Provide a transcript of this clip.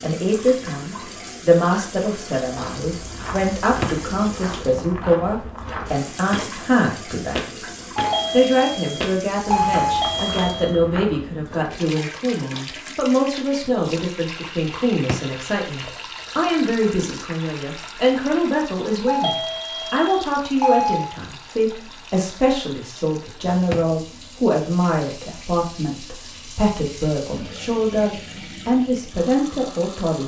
An aide-de-camp, the master of ceremonies, went up to Countess Bezúkhova and asked her to dance. They dragged him to a gap in a hedge, a gap that no baby could have got through in a coal mine. But most of us know the difference between coolness and excitement. I am very busy, Cornelia, and Colonel Bethel is waiting. I will talk to you at dinner time. See, especially so the general, who admired the apartment, patted Berg on the shoulder, and with parental authority